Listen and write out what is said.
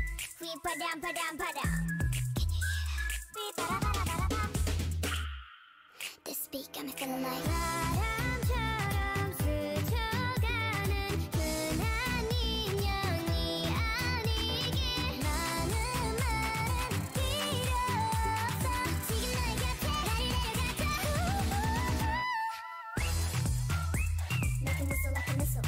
We padam padam padam. We padam. This beat got me feeling like 바람처럼 스쳐가는 흔한 인연이 아니길 많은 말은 필요 없어 지금 나의 곁에 나를 내려가자. Make a whistle like a missile.